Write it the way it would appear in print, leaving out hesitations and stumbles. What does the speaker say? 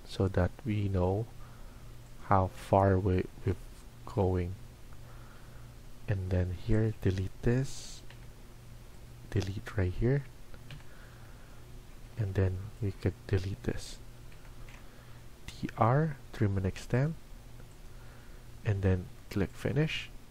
so that we know how far we're going. And then here, delete this, delete right here, and then we could delete this. TR, trim and extend, and then click finish,